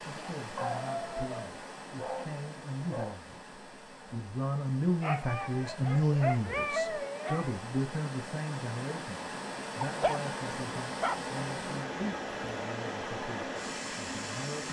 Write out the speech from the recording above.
We've run 1,000,000 factories 1,000,000 years, doubled within the same generation. That's why